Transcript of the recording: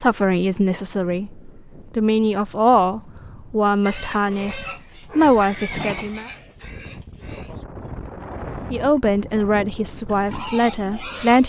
Suffering is necessary. The meaning of all one must harness. My wife is getting mad. He opened and read his wife's letter, then